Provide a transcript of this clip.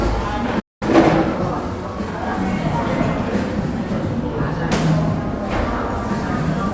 (no speech)